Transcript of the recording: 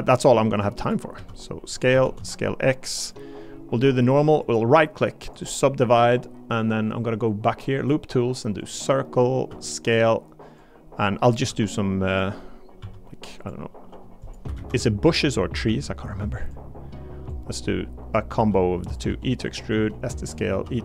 That's all I'm going to have time for. So scale X. We'll do the normal. We'll right click to subdivide, and then I'm going to go back here, loop tools, and do circle, scale, and I'll just do some, like, I don't know. Is it bushes or trees? I can't remember. Let's do a combo of the two. E to extrude, S to scale, E